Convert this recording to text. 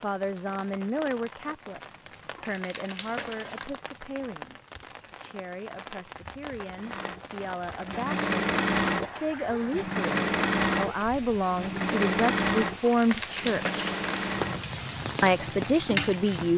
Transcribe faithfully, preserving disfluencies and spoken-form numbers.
Fathers Zahm and Miller were Catholics, Kermit and Harper Episcopalians, Cherry a Presbyterian, Fiala a Baptist, Sig a Lutheran, while I belonged to the Dutch Reformed Church. My expedition could be used